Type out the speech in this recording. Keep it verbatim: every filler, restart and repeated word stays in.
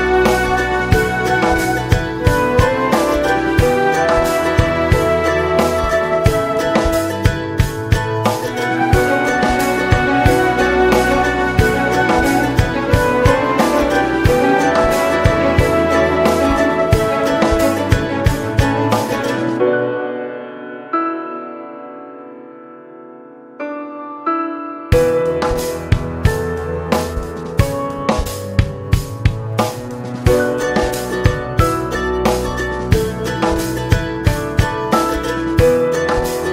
(no speech)